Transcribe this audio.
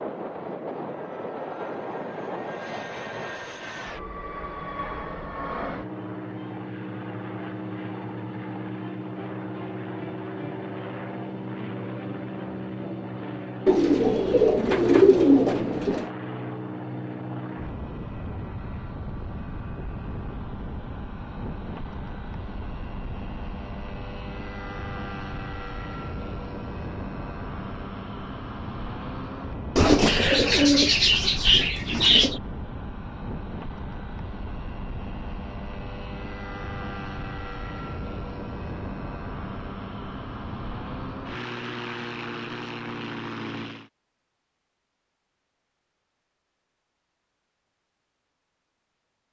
(no speech)